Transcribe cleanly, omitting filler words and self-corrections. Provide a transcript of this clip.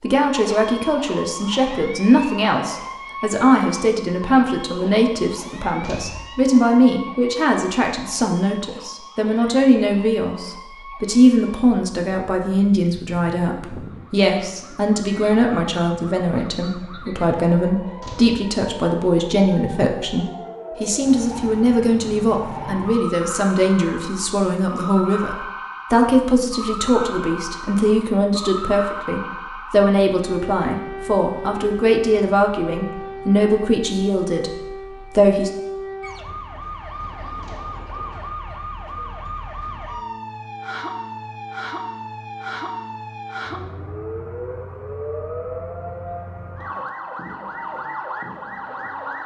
The gauchos are agriculturalists and shepherds and nothing else, as I have stated in a pamphlet on the natives of the Pampas, written by me, which has attracted some notice. There were not only no rios, but even the ponds dug out by the Indians were dried up. Yes, and to be grown up, my child, to venerate him, replied Glenarvan, deeply touched by the boy's genuine affection. He seemed as if he were never going to leave off, and really there was some danger of his swallowing up the whole river. Thalcave positively talked to the beast, and Thaouka understood perfectly, though unable to reply, for, after a great deal of arguing, the noble creature yielded, though he...